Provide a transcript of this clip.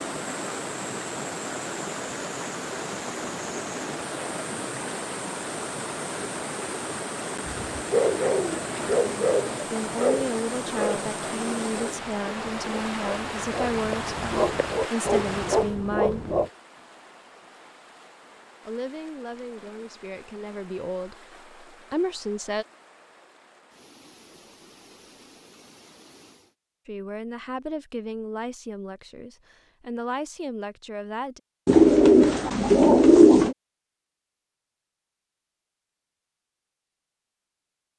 The only little child that came and laid its hand into my hand as if I were its own, instead of its being mine. A living, loving, glowing spirit can never be old. Emerson said, we were in the habit of giving Lyceum lectures, and the Lyceum lecture of that day